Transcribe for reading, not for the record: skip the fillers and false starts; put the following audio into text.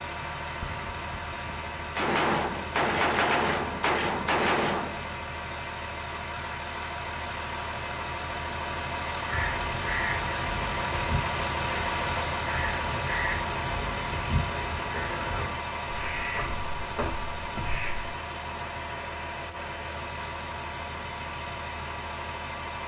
(no speech)